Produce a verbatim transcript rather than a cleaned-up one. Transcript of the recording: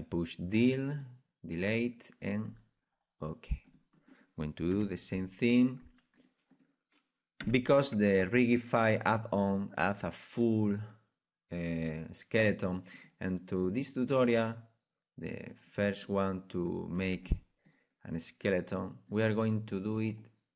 push del, delete, and okay. I'm going to do the same thing. Because the Rigify add-on adds a full uh, skeleton, and to this tutorial, the first one to make a skeleton, we are going to do it